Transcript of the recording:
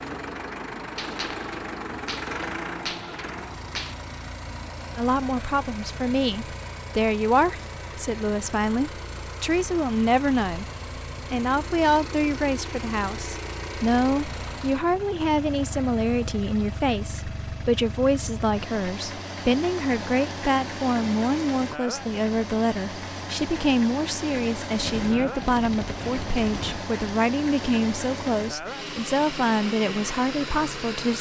A lot more problems for me. There you are, said Louis finally. Teresa will never know. And off we all three raced for the house. No, you hardly have any similarity in your face, but your voice is like hers. Bending her great fat form more and more closely over the letter, she became more serious as she neared the bottom of the 4th page, where the writing became so close and so fine that it was hardly possible to